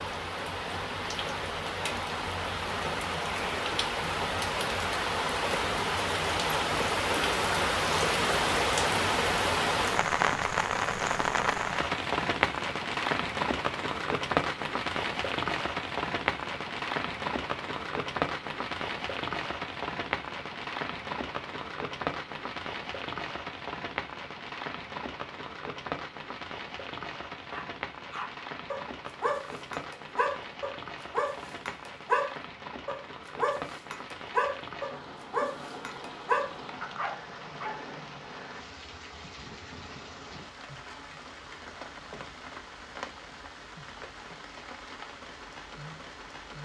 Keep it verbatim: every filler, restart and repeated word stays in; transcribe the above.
(no speech)